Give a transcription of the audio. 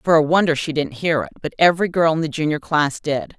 For a wonder, she didn't hear it, but every girl in the junior class did.